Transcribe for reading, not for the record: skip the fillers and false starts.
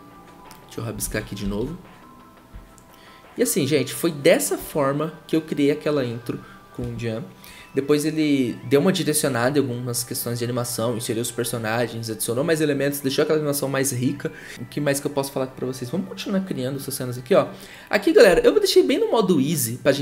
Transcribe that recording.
Deixa eu rabiscar aqui de novo. E assim, gente, foi dessa forma que eu criei aquela intro com o Jean. Depois ele deu uma direcionada em algumas questões de animação, inseriu os personagens, adicionou mais elementos, deixou aquela animação mais rica. O que mais que eu posso falar pra vocês? Vamos continuar criando essas cenas aqui, ó. Aqui, galera, eu deixei bem no modo easy pra gente